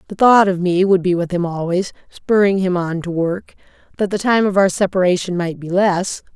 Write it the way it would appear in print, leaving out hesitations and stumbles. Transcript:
The thought of me would be with him always, spurring him on to work, that the time of our separation might be less,